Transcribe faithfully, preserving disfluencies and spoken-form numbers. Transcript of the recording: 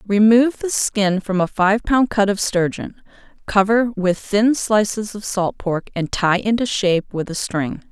Remove the skin from a five pound cut of sturgeon. Cover with thin slices of salt pork and tie into shape with a string.